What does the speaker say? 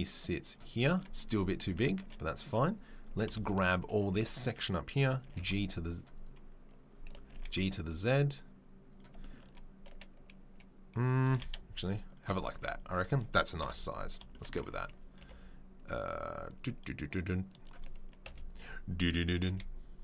sits here. Still a bit too big, but that's fine. Let's grab all this section up here, G to the Z. Actually, have it like that. I reckon that's a nice size. Let's go with that.